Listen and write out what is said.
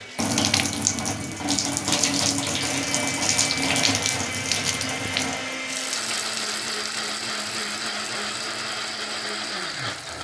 (no speech)